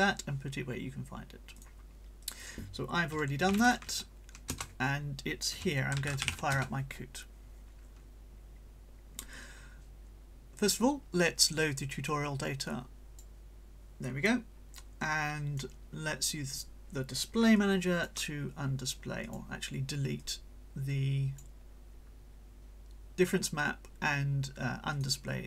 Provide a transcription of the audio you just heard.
that and put it where you can find it. So I've already done that, and it's here. I'm going to fire up my Qt. First of all, let's load the tutorial data. There we go. And let's use the display manager to undisplay, or actually delete the difference map and undisplay